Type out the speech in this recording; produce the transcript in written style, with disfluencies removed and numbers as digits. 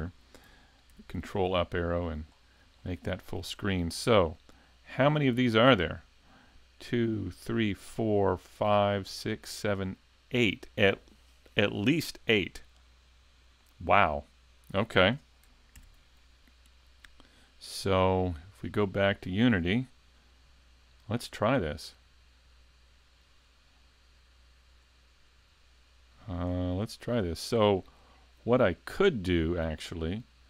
Control up arrow and make that full screen. So how many of these are there? 2, 3, 4, 5, 6, 7, 8. At least 8. Wow. Okay. So if we go back to Unity, let's try this. Let's try this. So what I could do actually